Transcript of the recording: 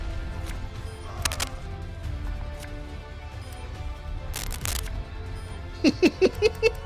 (no speech)